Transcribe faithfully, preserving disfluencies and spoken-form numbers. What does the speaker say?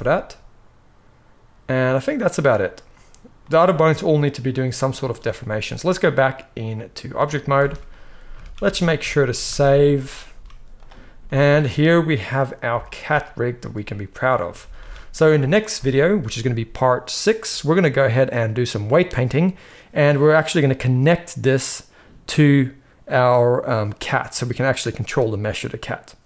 for that. And I think that's about it. The other bones all need to be doing some sort of deformation. So let's go back into object mode. Let's make sure to save. And here we have our cat rig that we can be proud of. So in the next video, which is going to be part six, we're going to go ahead and do some weight painting. And we're actually going to connect this to our um, cat so we can actually control the mesh of the cat.